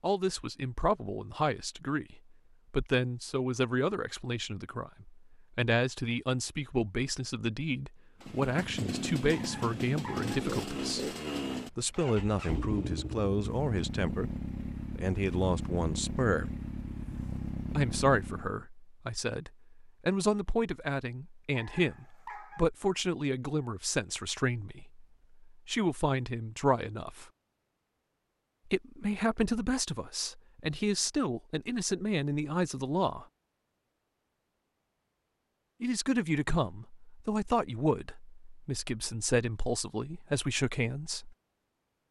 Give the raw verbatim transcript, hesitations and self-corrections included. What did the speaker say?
All this was improbable in the highest degree, but then so was every other explanation of the crime. And as to the unspeakable baseness of the deed, what action is too base for a gambler in difficulties? The spill had not improved his clothes or his temper, and he had lost one spur. "I am sorry for her," I said, and was on the point of adding, "and him," but fortunately a glimmer of sense restrained me. "She will find him dry enough." "It may happen to the best of us, and he is still an innocent man in the eyes of the law." "It is good of you to come, though I thought you would," Miss Gibson said impulsively as we shook hands.